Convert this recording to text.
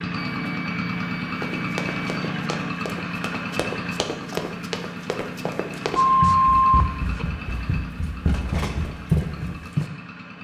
(no speech)